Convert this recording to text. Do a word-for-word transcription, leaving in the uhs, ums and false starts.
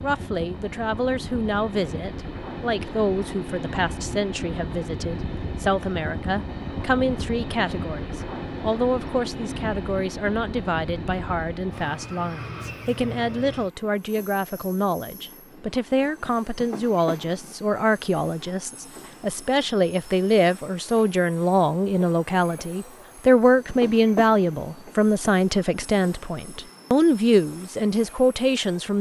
Roughly, the travelers who now visit, like those who for the past century have visited South America, come in three categories. Although of course these categories are not divided by hard and fast lines. They can add little to our geographical knowledge, but if they are competent zoologists or archaeologists, especially if they live or sojourn long in a locality, their work may be invaluable from the scientific standpoint. His own views and his quotations from